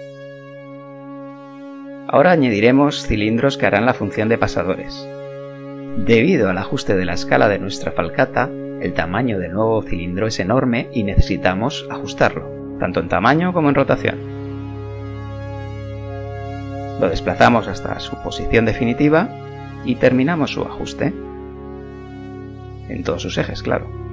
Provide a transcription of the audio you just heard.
Ahora añadiremos cilindros que harán la función de pasadores. Debido al ajuste de la escala de nuestra falcata, el tamaño del nuevo cilindro es enorme y necesitamos ajustarlo, tanto en tamaño como en rotación. Lo desplazamos hasta su posición definitiva y terminamos su ajuste. En todos sus ejes, claro.